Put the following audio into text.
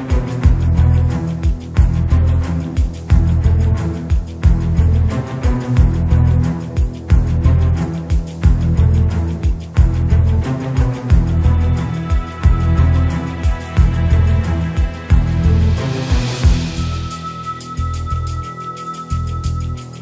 (no speech)